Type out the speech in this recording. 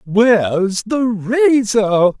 Where's the razor?